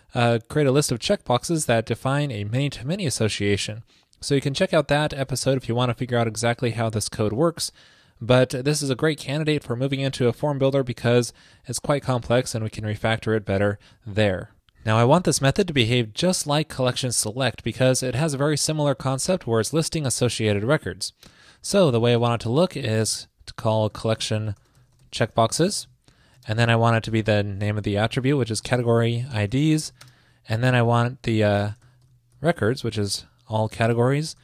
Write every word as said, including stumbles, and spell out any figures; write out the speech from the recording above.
uh, create a list of checkboxes that define a many-to-many association. So you can check out that episode if you want to figure out exactly how this code works. But this is a great candidate for moving into a form builder because it's quite complex and we can refactor it better there. Now I want this method to behave just like collection select because it has a very similar concept where it's listing associated records. So the way I want it to look is to call collection checkboxes, and then I want it to be the name of the attribute, which is category I Ds, and then I want the uh, records, which is all categories,